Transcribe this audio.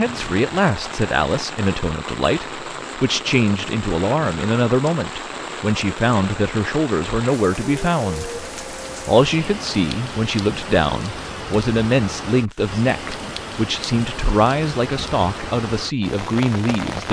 "Head's free at last," said Alice, in a tone of delight, which changed into alarm in another moment, when she found that her shoulders were nowhere to be found. All she could see, when she looked down, was an immense length of neck, which seemed to rise like a stalk out of a sea of green leaves